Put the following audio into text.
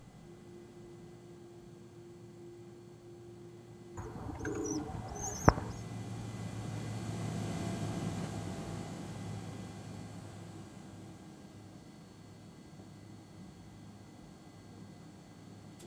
(no speech)